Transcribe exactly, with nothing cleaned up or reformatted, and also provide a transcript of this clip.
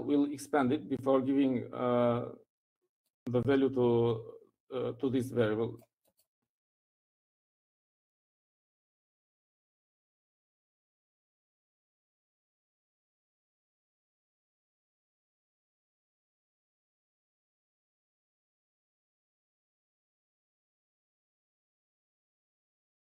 we'll expand it before giving uh, the value to uh, to this variable.